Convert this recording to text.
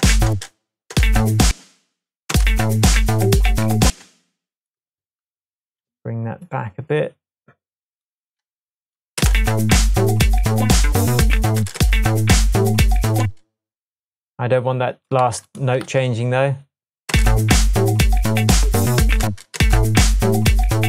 Bring that back a bit. I don't want that last note changing though.